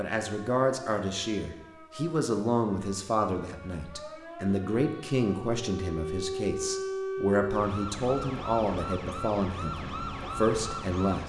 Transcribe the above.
But as regards Ardashir, he was alone with his father that night, and the great king questioned him of his case, whereupon he told him all that had befallen him, first and last.